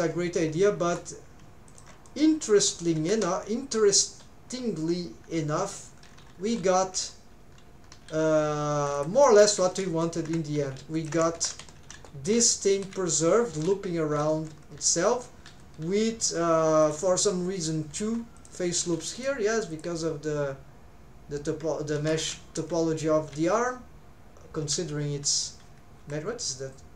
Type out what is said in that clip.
a great idea, but interestingly enough, we got more or less what we wanted in the end. We got this thing preserved, looping around itself, with for some reason 2 face loops here. Yes, because of the mesh topology of the arm, considering its what is that?